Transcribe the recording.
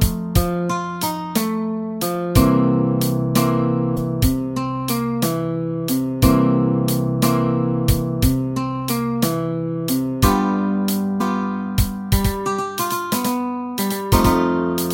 (no speech)